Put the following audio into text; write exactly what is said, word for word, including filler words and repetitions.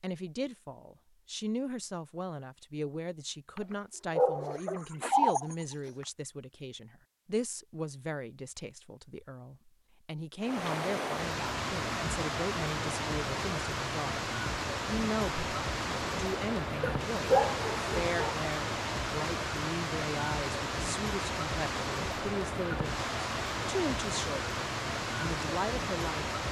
And if he did fall, she knew herself well enough to be aware that she could not stifle nor even conceal the misery which this would occasion her. This was very distasteful to the Earl, and he came home therefore and said a great many disagreeable things to his daughter. You know, do anything you will. Fair hair, bright green gray eyes with the sweetest complexion and the prettiest little dimples, two inches shorter, and the delight of her life